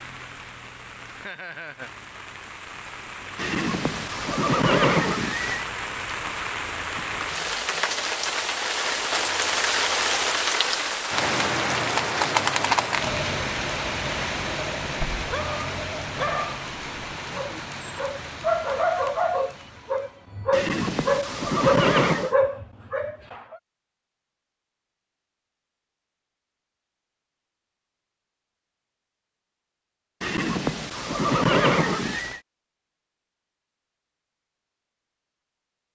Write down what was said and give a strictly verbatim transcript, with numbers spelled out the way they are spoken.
(no speech)